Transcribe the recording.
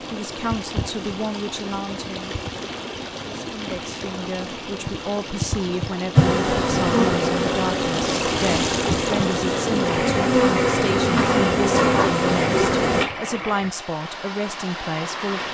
He was counseled to the one which alarmed him, his index finger, which we all perceive whenever we fix our eyes on the darkness. Death renders it similar to a manifestation between this and the next, as a blind spot, a resting place full of